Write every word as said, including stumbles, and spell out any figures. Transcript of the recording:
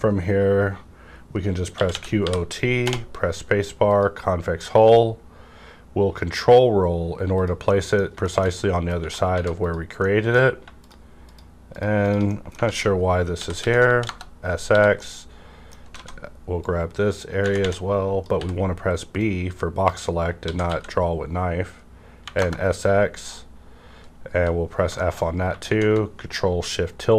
From here, we can just press Q O T, press spacebar, convex hull. We'll control roll in order to place it precisely on the other side of where we created it. And I'm not sure why this is here. S X. We'll grab this area as well, but we want to press B for box select and not draw with knife. And S X. And we'll press F on that too. Control Shift tilde.